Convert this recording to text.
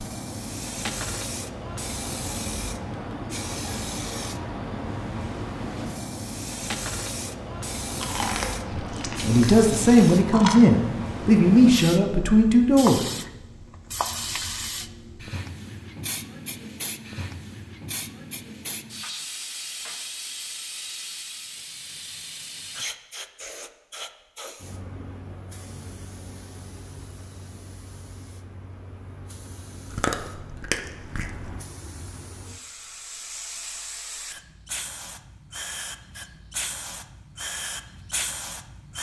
And he does the same when he comes in, leaving me shut up between two doors.